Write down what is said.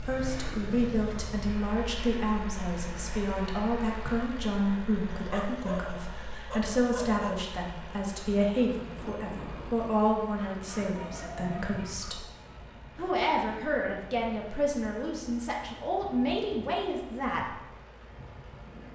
First, we rebuilt and enlarged the almshouses beyond all that Colonel John could ever think of, and so established them as to be a haven forever for all worn-out sailors of that coast. Who ever heard of getting a prisoner loose in such an old matey way as that?